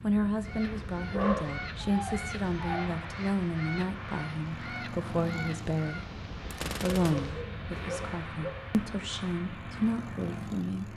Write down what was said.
When her husband was brought home dead, she insisted on being left alone in the night by him before he was buried, alone with his coffin. Of shame, do not flee from me.